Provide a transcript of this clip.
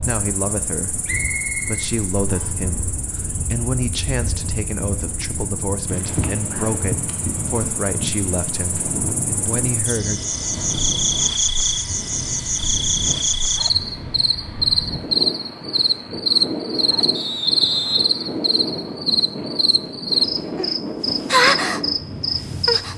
Now he loveth her, but she loatheth him. And when he chanced to take an oath of triple divorcement, and broke it, forthright she left him. And when he heard her...